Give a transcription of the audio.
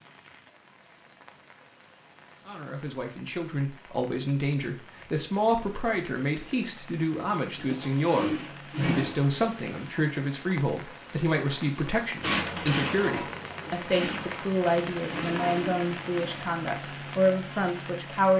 In honor of his wife and children, always in danger, the small proprietor made haste to do homage to his seignior, to bestow something on the church of his freehold, that he might receive protection and security. Efface the cruel ideas of a man's own foolish conduct, or of affronts which coward